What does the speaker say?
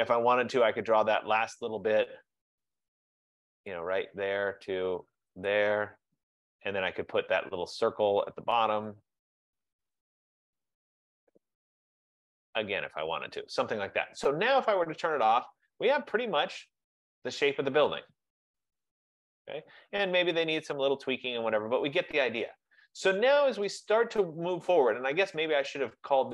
if I wanted to, I could draw that last little bit, you know, right there to there. And then I could put that little circle at the bottom. Again, if I wanted to, something like that. So now if I were to turn it off, we have pretty much the shape of the building. Okay, and maybe they need some little tweaking and whatever, but we get the idea. So now as we start to move forward, and I guess maybe I should have called